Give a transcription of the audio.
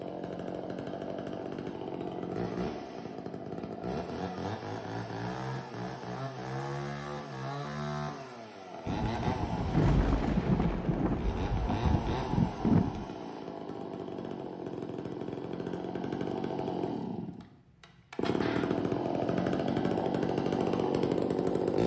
(no speech)